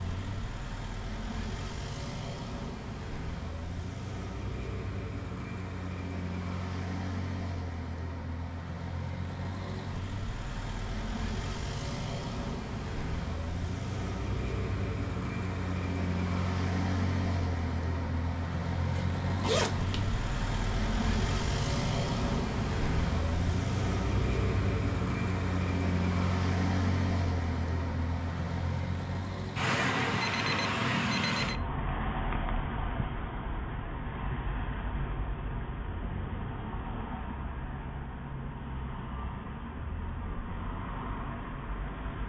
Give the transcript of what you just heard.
(no speech)